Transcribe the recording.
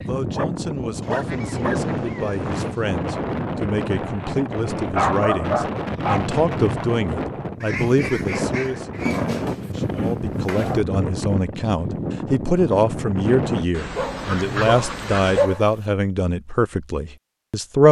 Though Johnson was often solicited by his friends to make a complete list of his writings, and talked of doing it, I believe with a serious intent it should all be collected on his own account, he put it off from year to year, and at last died without having done it perfectly. His throat